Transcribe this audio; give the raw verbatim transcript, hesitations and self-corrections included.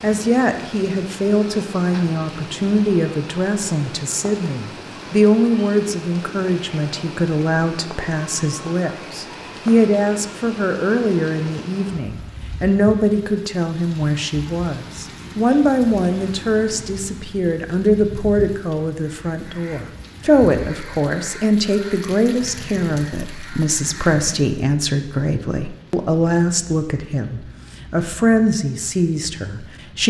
As yet, he had failed to find the opportunity of addressing to Sydney the only words of encouragement he could allow to pass his lips. He had asked for her earlier in the evening, and nobody could tell him where she was. One by one, the tourists disappeared under the portico of the front door. "Show it, of course, and take the greatest care of it," Missus Presti answered gravely. A last look at him. A frenzy seized her. She